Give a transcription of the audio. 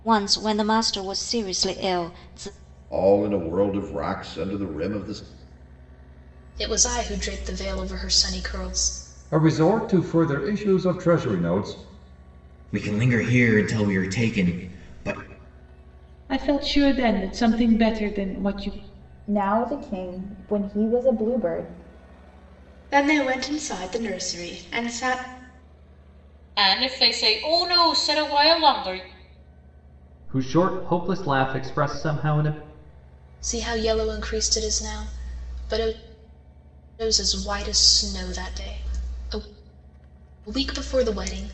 Once, when the master was seriously ill, all in a world of rocks under the rim of the... It was I who draped the veil over her sunny curls. A resort to further issues of treasury notes. We can linger here until we are taken, but... I felt sure then that something better than what you... Now the king, when he was a bluebird. Then they went inside the nursery and sat... And if they say, "Oh no, sit a while longer," whose short, hopeless laugh expressed somehow in a... See how yellow and creased it is now? But it was as white as snow that day. A week before the wedding,